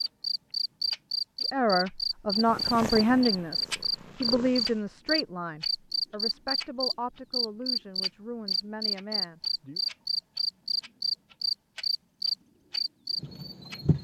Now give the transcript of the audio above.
The error of not comprehending this. He believed in the straight line, a respectable optical illusion which ruins many a man.